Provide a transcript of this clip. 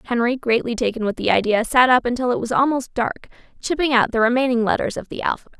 Henry, greatly taken with the idea, sat up until it was almost dark, chipping out the remaining letters of the alphabet.